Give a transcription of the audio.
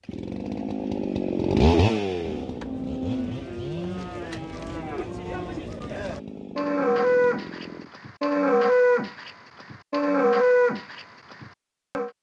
(no speech)